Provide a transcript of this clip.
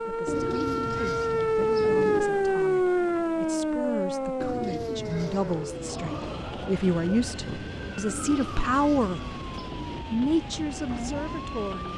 But this tiny taste of bitter bodies of tonic, it spurs the courage and doubles the strength. If you are used to it, it's a seat of power. Nature's observatory.